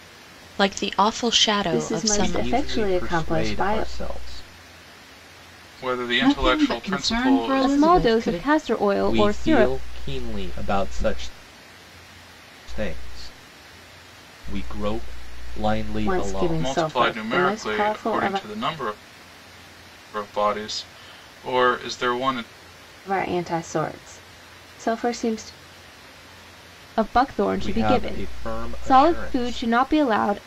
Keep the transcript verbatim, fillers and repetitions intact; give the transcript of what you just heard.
like the awful shadow this of some... This is most effectually accomplished by ourselves. Whether the intellectual principle... For a small dose of castor oil or syrup... We feel keenly about such things. We grope blindly along. Multiplied numerically according to the number of, of bodies, or is there one of our anti-swords? Sulfur seems to... of buckthorn should be given. Solid food should not be allowed